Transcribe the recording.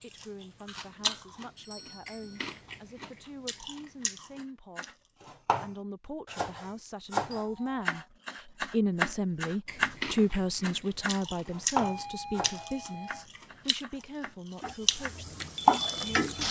It grew in front of a house as much like her own as if the two were peas in the same pod, and on the porch of the house sat a little old man. In an assembly, two persons retire by themselves to speak of business, we should be careful not to approach them, nor speak